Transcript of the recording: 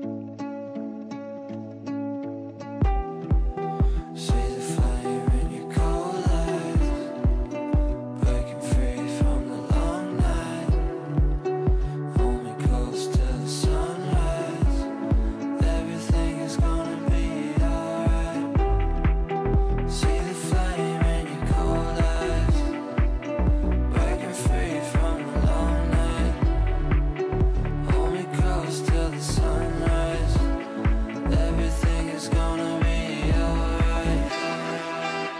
(no speech)